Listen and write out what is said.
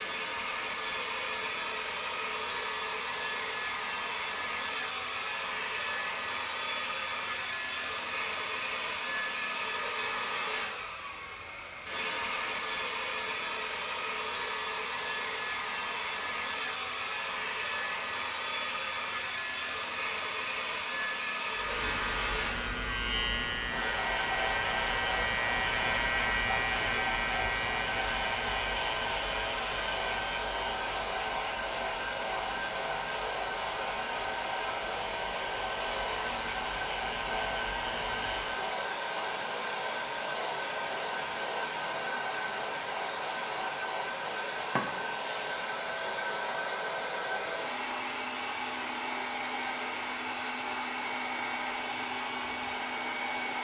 (no speech)